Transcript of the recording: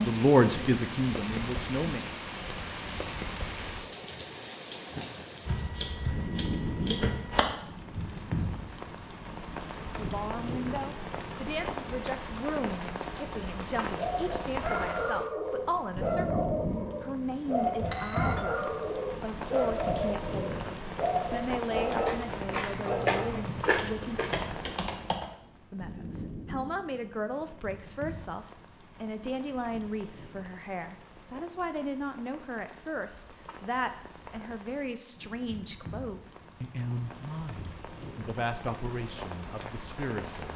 The Lord's is a kingdom in which no man. The ballroom window? The dances were just whirling and skipping and jumping, each dancer by himself, but all in a circle. Her name is Ava, but of course you can't play her. Then they lay up in the hay where there was a little window they can play the meadows. Helma made a girdle of brakes for herself and a dandelion wreath for her hair. That is why they did not know her at first. That and her very strange clothes. I am mine. The vast operation of the spiritual